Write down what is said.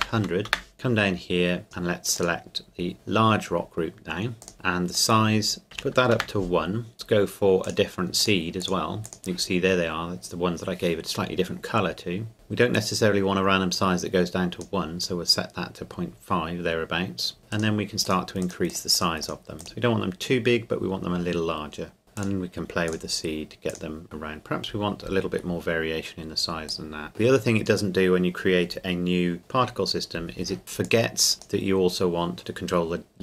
100, come down here and let's select the large rock group now, and the size, let's put that up to 1. Let's go for a different seed as well. You can see there they are, it's the ones that I gave it a slightly different colour to. We don't necessarily want a random size that goes down to 1, so we'll set that to 0.5 thereabouts, and then we can start to increase the size of them. So we don't want them too big, but we want them a little larger. And we can play with the seed to get them around. Perhaps we want a little bit more variation in the size than that. The other thing it doesn't do when you create a new particle system is it forgets that you also want to control the